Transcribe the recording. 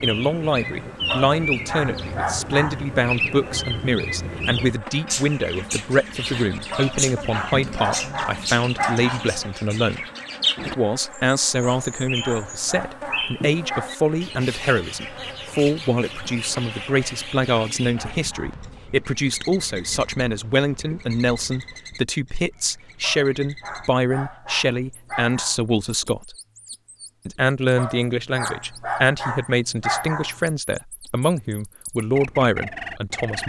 In a long library, lined alternately with splendidly bound books and mirrors, and with a deep window of the breadth of the room opening upon Hyde Park, I found Lady Blessington alone. It was, as Sir Arthur Conan Doyle has said, an age of folly and of heroism, for while it produced some of the greatest blackguards known to history, it produced also such men as Wellington and Nelson, the two Pitts, Sheridan, Byron, Shelley, and Sir Walter Scott. And learned the English language, and he had made some distinguished friends there, among whom were Lord Byron and Thomas